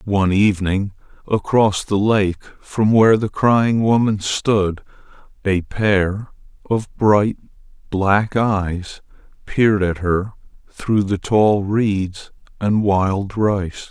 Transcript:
One evening, across the lake from where the crying woman stood, a pair of bright black eyes peered at her through the tall reeds and wild rice.